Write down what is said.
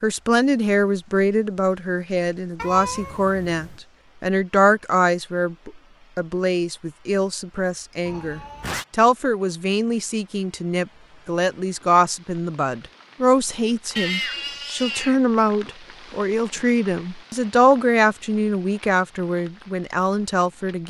Her splendid hair was braided about her head in a glossy coronet, and her dark eyes were ablaze with ill-suppressed anger. Telford was vainly seeking to nip Galletly's gossip in the bud. "Rose hates him. She'll turn him out, or ill-treat him." It was a dull grey afternoon a week afterward when Allan Telford again